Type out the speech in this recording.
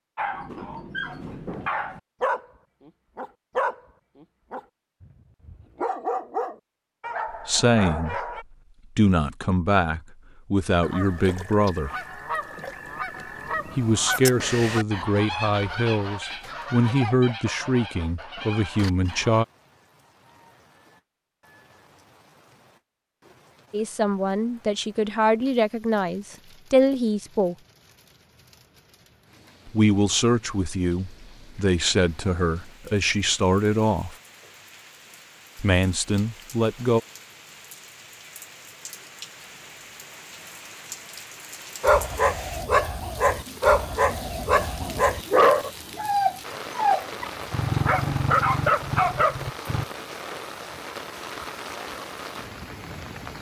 Saying, "Do not come back without your big brother." He was scarce over the great high hills when he heard the shrieking of a human child. Someone that she could hardly recognize till he spoke. "We will search with you," they said to her as she started off. Manston let go.